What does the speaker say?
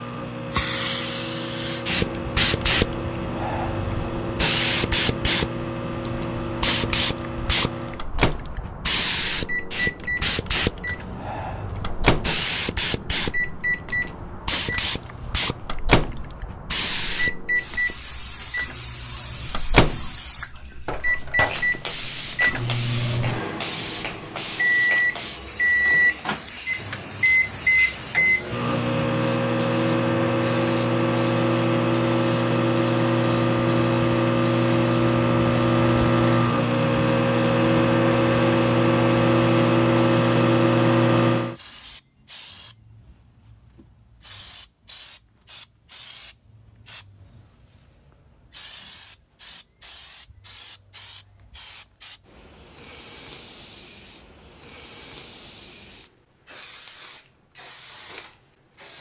(no speech)